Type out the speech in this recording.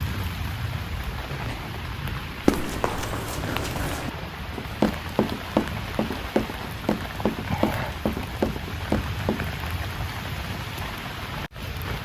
(no speech)